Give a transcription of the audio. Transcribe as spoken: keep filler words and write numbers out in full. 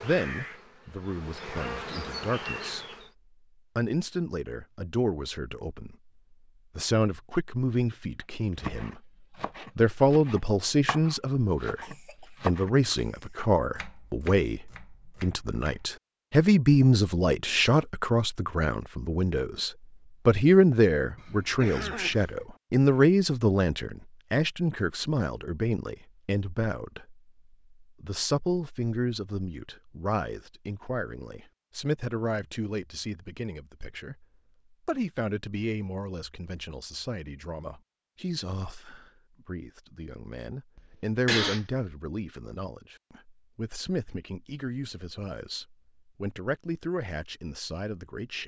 Then the room was plunged into darkness. An instant later a door was heard to open. The sound of quick-moving feet came to him. There followed the pulsations of a motor and the racing of a car away into the night. Heavy beams of light shot across the ground from the windows, but here and there were trails of shadow. In the rays of the lantern, Ashton-Kirk smiled urbanely and bowed. The supple fingers of the mute writhed inquiringly. Smith had arrived too late to see the beginning of the picture, but he found it to be a more or less conventional society drama. "He's off," breathed the young man, and there was undoubted relief in the knowledge. With Smith making eager use of his eyes, went directly through a hatch in the side of the great ship